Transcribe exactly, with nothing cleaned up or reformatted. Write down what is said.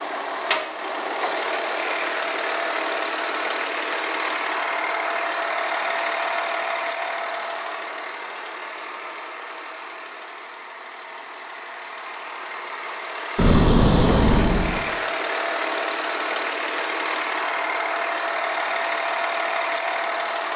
(no speech)